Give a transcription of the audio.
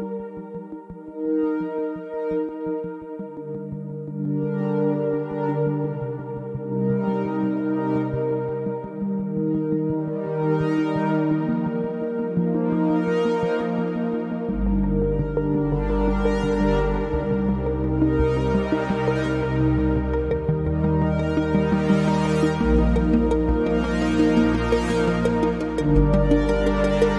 (no speech)